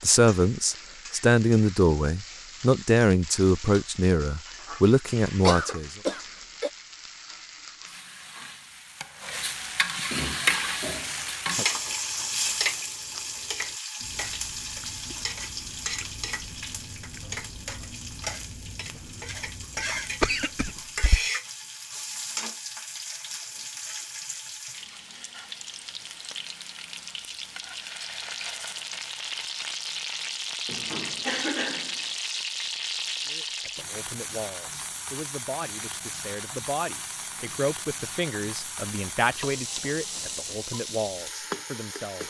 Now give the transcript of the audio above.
The servants, standing in the doorway, not daring to approach nearer, were looking at Moates. Ultimate wall. It was the body which despaired of the body. It groped with the fingers of the infatuated spirit at the ultimate walls for themselves.